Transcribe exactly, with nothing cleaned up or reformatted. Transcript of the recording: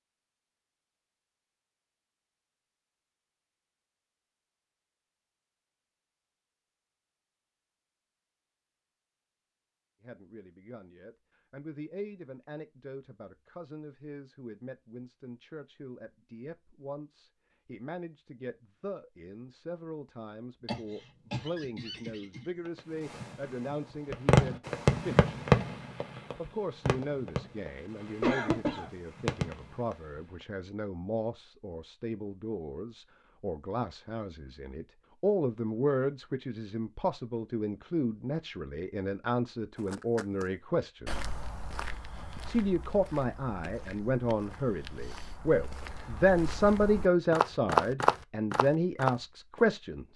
hadn't really begun yet, and with the aid of an anecdote about a cousin of his who had met Winston Churchill at Dieppe once, he managed to get the in several times before blowing his nose vigorously and announcing that he had finished. Of course, you know this game, and you know the difficulty of thinking of a proverb which has no moss or stable doors or glass houses in it, all of them words which it is impossible to include naturally in an answer to an ordinary question. Celia caught my eye and went on hurriedly. Well, then somebody goes outside, and then he asks questions.